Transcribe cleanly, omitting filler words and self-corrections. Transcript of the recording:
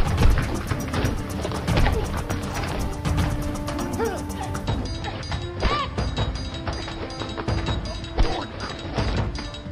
(no speech)